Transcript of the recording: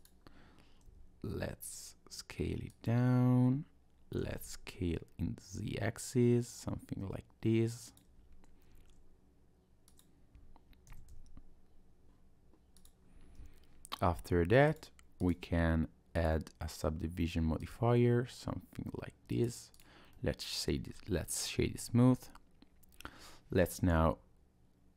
Let's scale it down. Let's scale in the z-axis, something like this. After that, we can add a subdivision modifier, something like this. Let's shade it smooth. Let's now